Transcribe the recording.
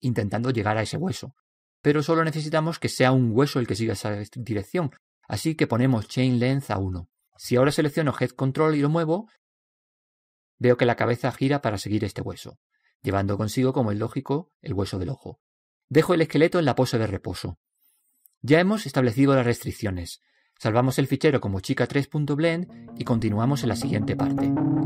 intentando llegar a ese hueso. Pero solo necesitamos que sea un hueso el que siga esa dirección. Así que ponemos chain length a 1. Si ahora selecciono head control y lo muevo, veo que la cabeza gira para seguir este hueso, llevando consigo, como es lógico, el hueso del ojo. Dejo el esqueleto en la pose de reposo. Ya hemos establecido las restricciones. Salvamos el fichero como chica3.blend y continuamos en la siguiente parte.